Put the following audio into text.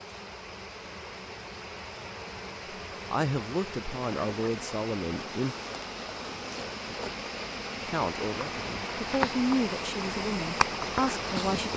I have looked upon our Lord Solomon in count or reckoning. Before he knew that she was a woman, asked her why she